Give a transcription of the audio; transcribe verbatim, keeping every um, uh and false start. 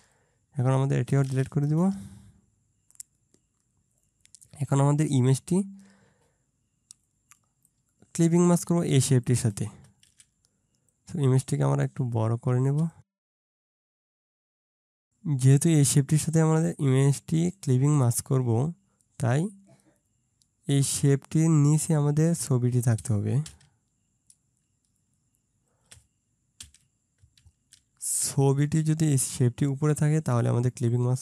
এখন আমাদের এটিও ডিলিট করে দিব। এখন আমাদের ইমেজটি ক্লিপিং মাস্ক করব এই শেপটির সাথে। তো ইমেজটিকে আমরা একটু বড় করে নেব। যেহেতু এই শেপটির সাথে আমাদের ইমেজটি ক্লিপিং মাস্ক করব, তাই এই শেপটির নিচে আমাদের ছবিটি থাকতে হবে। ছবিটি যদি এই শেপটি উপরে থাকে তাহলে আমাদের ক্লিপিং মাস্ক